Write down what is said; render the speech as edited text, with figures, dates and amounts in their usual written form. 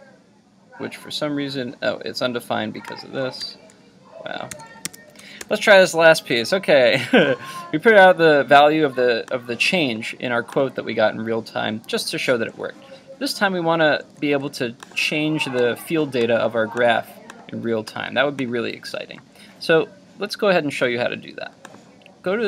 which for some reason, oh, it's undefined because of this. Wow. Let's try this last piece. Okay, we put out the value of the change in our quote that we got in real time, just to show that it worked. This time we want to be able to change the field data of our graph in real time. That would be really exciting. So let's go ahead and show you how to do that. Go to